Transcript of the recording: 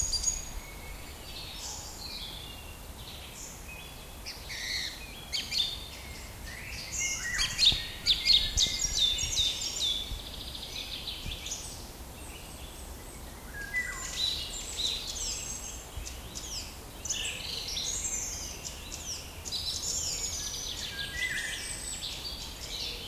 (no speech)